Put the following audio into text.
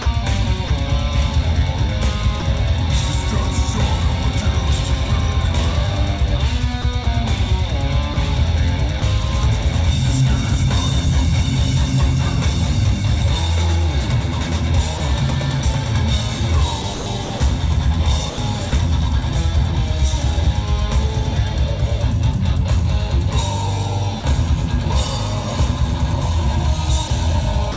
(no speech)